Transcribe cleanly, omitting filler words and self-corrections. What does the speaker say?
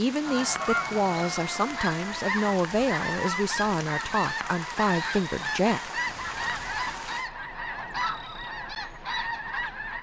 Even these thick walls are sometimes of no avail, as we saw in our talk on 5-fingered Jack.